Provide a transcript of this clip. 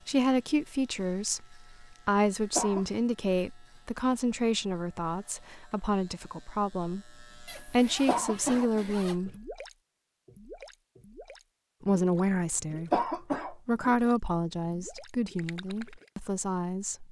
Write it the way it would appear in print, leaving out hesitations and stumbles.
She had acute features, eyes which seemed to indicate the concentration of her thoughts upon a difficult problem, and cheeks of singular bloom. Wasn't aware I stared. Ricardo apologized, good-humoredly. Breathless eyes.